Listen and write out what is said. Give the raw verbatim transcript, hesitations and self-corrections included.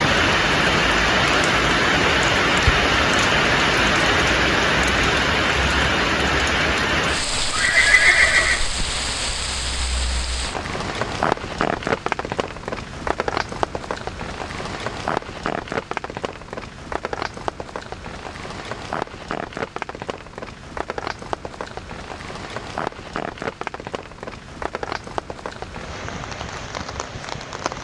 (no speech)